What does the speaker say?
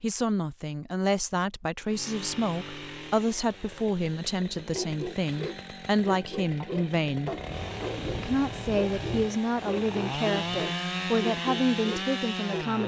He saw nothing, unless that, by traces of smoke, others had before him attempted the same thing, and like him, in vain. I cannot say that he is not a living character, or that having been taken from the common